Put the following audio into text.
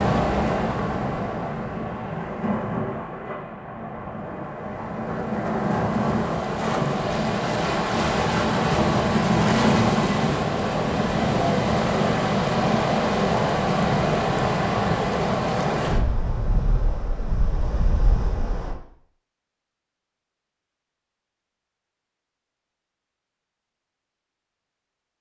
(no speech)